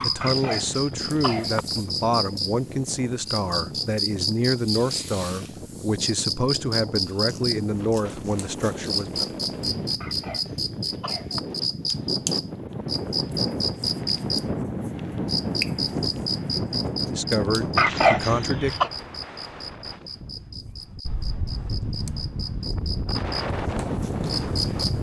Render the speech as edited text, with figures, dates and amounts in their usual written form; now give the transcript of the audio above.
The tunnel is so true that from the bottom one can see the star that is near the North Star, which is supposed to have been directly in the north when the structure was built. Discovered to contradict.